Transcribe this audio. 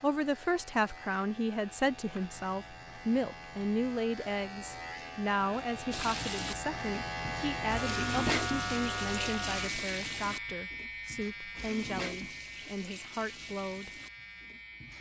Over the first half-crown he had said to himself, "Milk and new-laid eggs." Now, as he pocketed the second, he added the other two things mentioned by the parish doctor, soup and jelly, and his heart glowed.